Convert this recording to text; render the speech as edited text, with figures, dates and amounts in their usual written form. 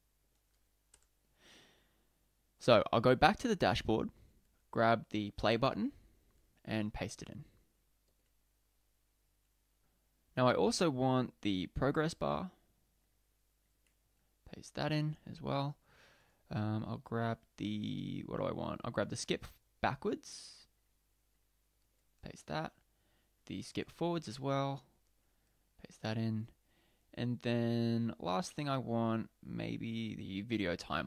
So I'll go back to the dashboard, grab the play button, and paste it in. Now I also want the progress bar. Paste that in as well. I'll grab the, what do I want? I'll grab the skip backwards. Paste that. The skip forwards as well. Paste that in. And then last thing I want, maybe the video timeline.